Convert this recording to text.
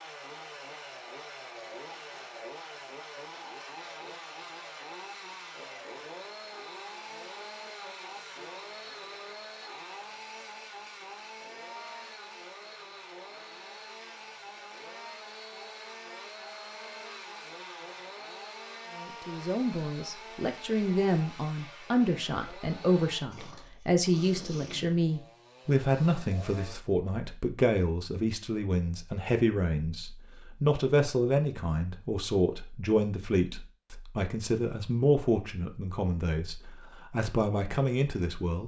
To his own boys, lecturing them on undershot and overshot, as he used to lecture me. We have had nothing for this fortnight but gales of easterly winds and heavy rains. Not a vessel of any kind or sort joined the fleet. I consider as more fortunate than common days, as by my coming into this world